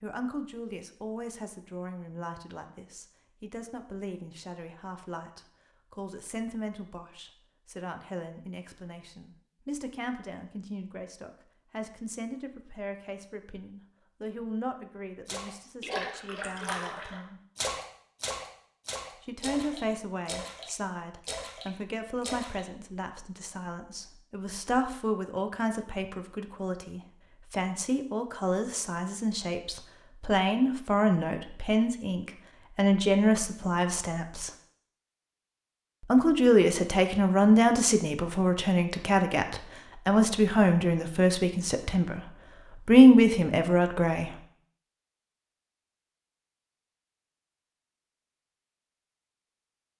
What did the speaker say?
Your Uncle Julius always has the drawing room lighted like this. He does not believe in shadowy half-light, calls it sentimental bosh, said Aunt Helen in explanation. Mr. Camperdown, continued Greystock, has consented to prepare a case for opinion, though he will not agree that the Eustace estate should be bound by that opinion. She turned her face away, sighed, and forgetful of my presence, lapsed into silence. It was stuffed full with all kinds of paper of good quality, fancy, all colours, sizes and shapes, plain, foreign note, pens, ink, and a generous supply of stamps. Uncle Julius had taken a run down to Sydney before returning to Caddagat, and was to be home during the first week in September, bringing with him Everard Grey.